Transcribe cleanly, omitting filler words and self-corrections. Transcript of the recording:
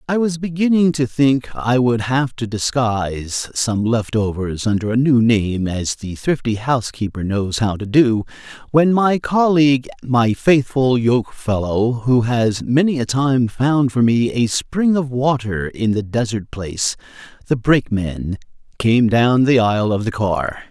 I was beginning to think I would have to disguise some leftovers under a new name, as the thrifty housekeeper knows how to do, when my colleague, my faithful yoke-fellow, who has many a time found for me a spring of water in the desert place, the brakeman, came down the aisle of the car.